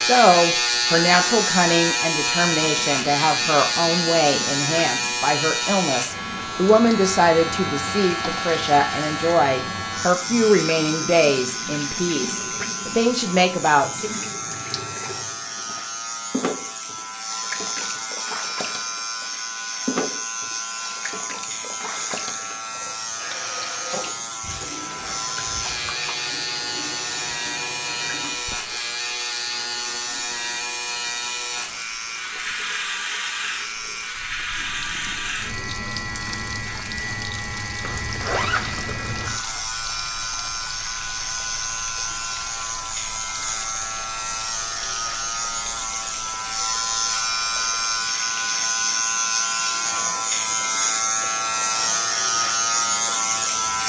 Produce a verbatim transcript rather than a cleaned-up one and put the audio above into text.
So, her natural cunning and determination to have her own way enhanced by her illness, the woman decided to deceive Patricia and enjoy her few remaining days in peace. The thing should make about six